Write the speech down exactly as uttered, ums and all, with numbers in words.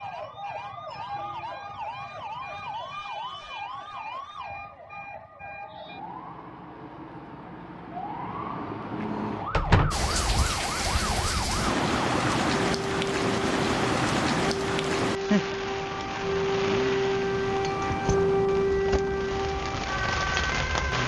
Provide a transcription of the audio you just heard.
(no speech)